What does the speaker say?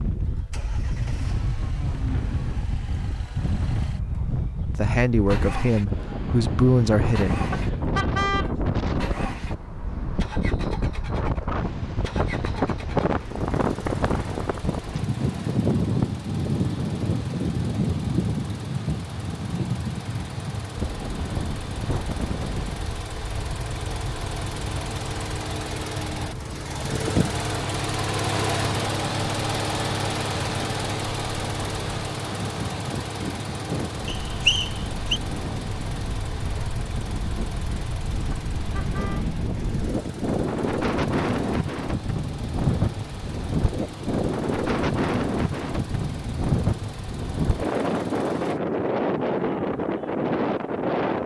The handiwork of him whose boons are hidden.